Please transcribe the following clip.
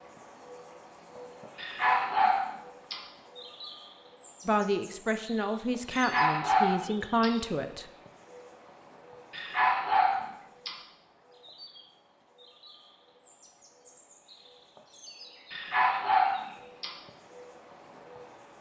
By the expression of his countenance, he is inclined to it.